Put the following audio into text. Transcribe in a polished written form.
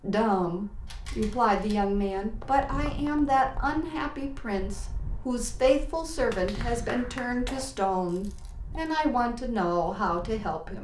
"Dumb," replied the young man, "but I am that unhappy prince whose faithful servant has been turned to stone, and I want to know how to help him."